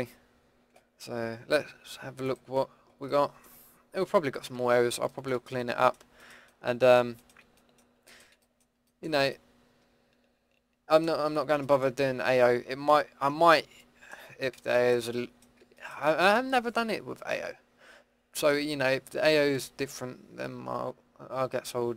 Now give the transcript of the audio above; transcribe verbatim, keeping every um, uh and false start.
So let's have a look what we got. We've probably got some more areas. I'll probably clean it up, and um, you know, I'm not I'm not going to bother doing A O. It might I might if there's a I, I've never done it with A O, so you know if the A O is different, then I'll I guess I'll